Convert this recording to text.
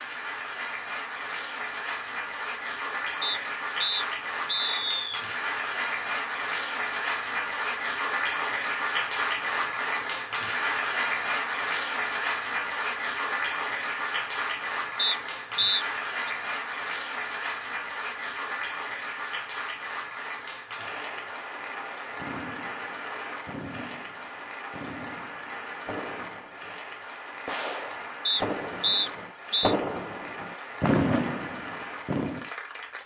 (no speech)